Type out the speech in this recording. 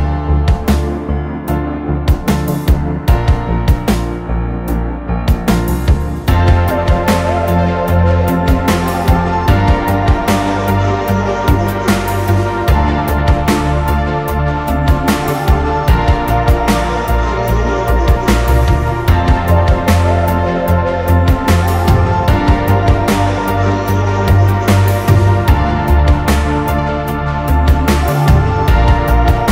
(no speech)